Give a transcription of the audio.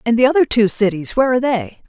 And the other 2 cities, where are they?